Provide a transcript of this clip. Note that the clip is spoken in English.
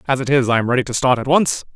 As it is, I am ready to start at once.